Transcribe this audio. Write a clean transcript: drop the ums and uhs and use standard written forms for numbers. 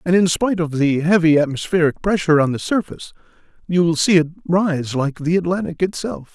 and in spite of the heavy atmospheric pressure on the surface, you will see it rise like the Atlantic itself.